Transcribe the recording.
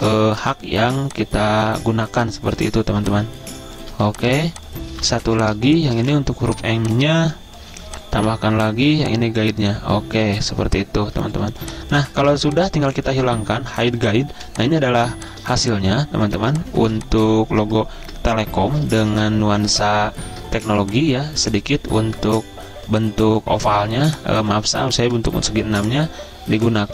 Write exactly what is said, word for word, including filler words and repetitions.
uh, hak yang kita gunakan, seperti itu teman-teman. Oke, satu lagi yang ini untuk huruf N nya tambahkan lagi, yang ini guide-nya. Oke, seperti itu teman-teman. Nah, kalau sudah tinggal kita hilangkan hide guide. Nah, ini adalah hasilnya teman-teman untuk logo Telekom dengan nuansa teknologi ya, sedikit untuk bentuk ovalnya, eh, maaf saya bentuk segi enam nya digunakan